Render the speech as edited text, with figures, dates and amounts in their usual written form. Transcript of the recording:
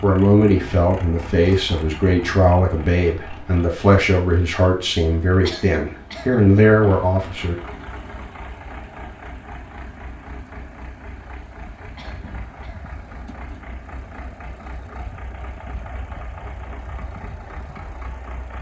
For a moment he felt in the face of his great trial like a babe, and the flesh over his heart seemed very thin. Here and there were officers.